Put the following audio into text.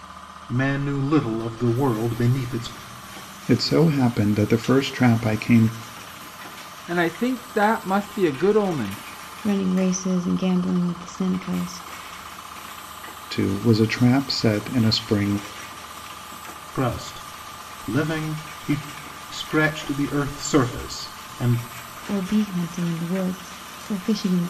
Man knew little of the world beneath its... It so happened that the first trap I came... And I think that must be a good omen. Running races and gambling with the Senecas. Was a trap set in a spring. Crust. Living, he scratched the earth's surface and... Or bee hunting in the woods, or fishing in the